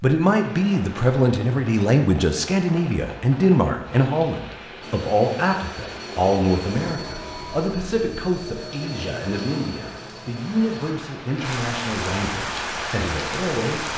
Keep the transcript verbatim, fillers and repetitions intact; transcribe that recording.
But it might be the prevalent and everyday language of Scandinavia and Denmark and Holland, of all Africa, all North America, of the Pacific coast of Asia and of India, the universal international language, sending the airwaves